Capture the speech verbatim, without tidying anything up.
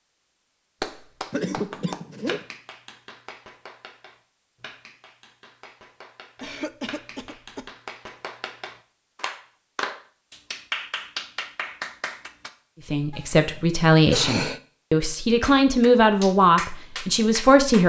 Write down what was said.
Except retaliation. He declined to move out of a walk, and she was forced to hear